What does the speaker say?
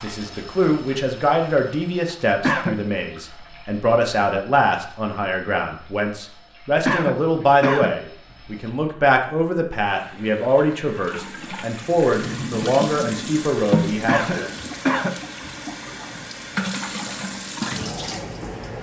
This is the clue which has guided our devious steps through the maze, and brought us out at last on higher ground, whence, resting a little by the way, we can look back over the path we have already traversed, and forward the longer and steeper road we had to.